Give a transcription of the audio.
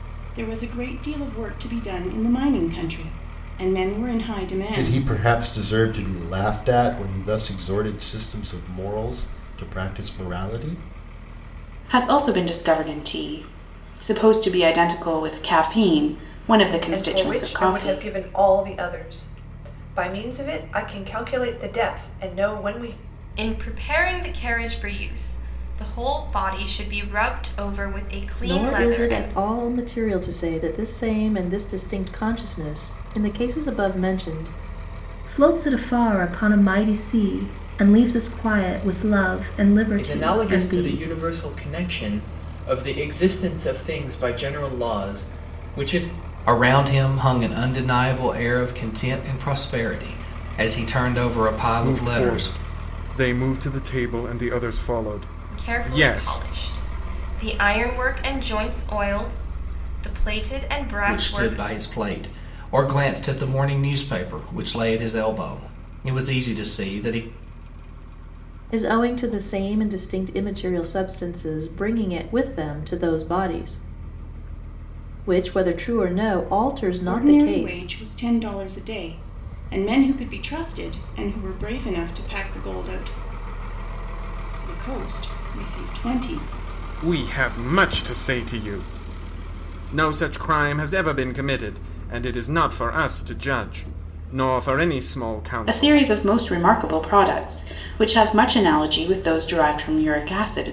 There was a great deal of work to be done in the mining country, and men were in high demand. Did he perhaps deserve to be laughed at when he thus exhorted systems of morals to practice morality? Has also been discovered in tea, supposed to be identical with caffeine, one of the constituents of coffee. I would have given all the others. By means of it, I can calculate the depth and know when we... In preparing the carriage for use, the whole body should be rubbed over with a clean leather. Nor is it at all material to say that this same and this distinct consciousness, in the cases above mentioned, floats it afar upon a mighty sea, and leaves us quiet with love and liberty. Is analogous to the universal connection of the existence of things by general laws, which is... Around him hung an undeniable air of content and prosperity, as he turned over a pile of letters. They moved to the table, and the others followed. Carefully polished, the ironwork and joints oiled, the plated and brass which stood by his plate, or glanced at the morning newspaper which lay at his elbow. It was easy to see that he is owing to the same and distinct immaterial substances bringing it with them to those bodies, which, whether true or no, alters not the case. Ordinary wage was $10 a day, and men who could be trusted and who were brave enough to pack the gold out the coast received 20. We have much to say to you. No such crime has ever been committed, and it is not for us to judge, nor for any small council. A series of most remarkable products, which have much analogy with those derived from uric acid,